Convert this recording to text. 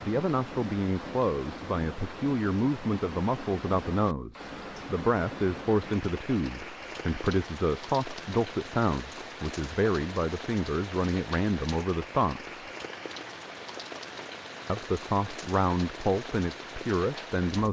the other nostril being closed by a peculiar movement of the muscles about the nose. The breath is forced into the tube, and produces a soft, dulcet sound, which is varied by the fingers running at random over the stalks. The soft, round pulp in its purest and most